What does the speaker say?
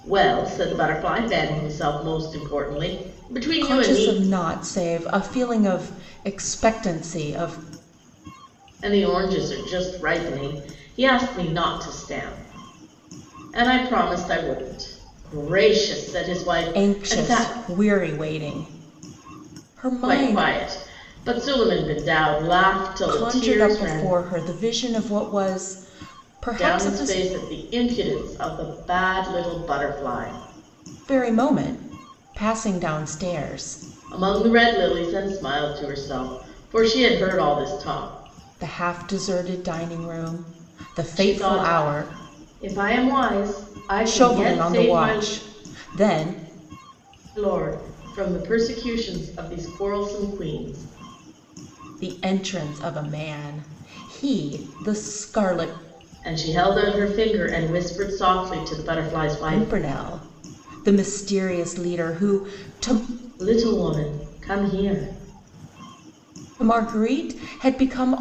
Well, said the butterfly, fanning himself most importantly, between you and me... Conscious of not, save a feeling of expectancy, of... And the oranges are just ripening. He asked me not to stamp. And I promised I wouldn't. Gracious, said his wife. Anxious, weary waiting. Her mind... Quite quiet. But Suleiman bin Daud laughed till the tears ran. Conjured up before her the vision of what was... Perhaps down his face at the impudence of the bad little butterfly. Very moment, passing downstairs. Among the red lilies, and smiled to herself, for she had heard all this talk. The half-deserted dining room, the fateful hour. If I am wise, I can yet on the watch. Then, Lord, from the persecutions of these quarrelsome queens. The entrance of a man, he, the scarlet. And she held out her finger and whispered softly to the butterfly's wife. Pimpernel, the mysterious leader who, little woman, come here. Marguerite had become